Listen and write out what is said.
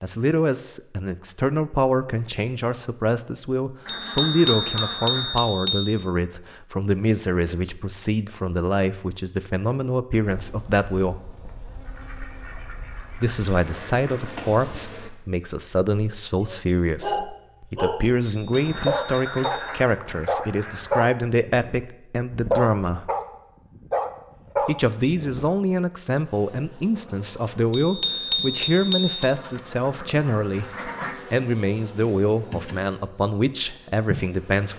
As little as an external power can change or suppress this will, so little can a foreign power deliver it from the miseries which proceed from the life which is the phenomenal appearance of that will. This is why the sight of a corpse makes us suddenly so serious. It appears in great historical characters. It is described in the epic and the drama. Each of these is only an example, an instance of the will, which here manifests itself generally, and remains the will of man upon which everything depends